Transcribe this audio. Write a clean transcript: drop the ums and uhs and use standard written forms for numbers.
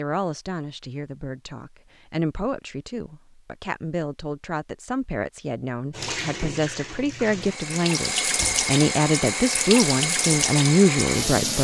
They were all astonished to hear the bird talk, and in poetry too. But Cap'n Bill told Trot that some parrots he had known had possessed a pretty fair gift of language, and he added that this blue one seemed an unusually bright bird.